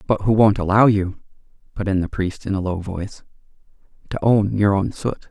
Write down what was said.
But who won't allow you, put in the priest in a low voice, to own your own soot.